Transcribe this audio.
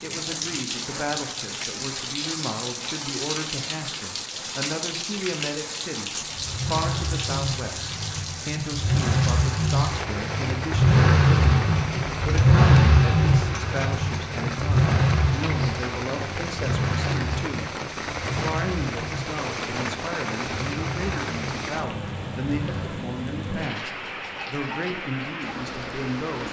It was agreed that the battleships that were to be remodeled should be ordered to Hastin, another Heliomedic city, far to the southwest. Cantos Kia thought that Stocksport, in addition to the Glyptonia, could accommodate at least 6 battleships at a time, room their beloved Princess Christina too. Flying in Britain's knowledge would inspire them to even greater deeds of valor than they had performed in the past, though great indeed must have been those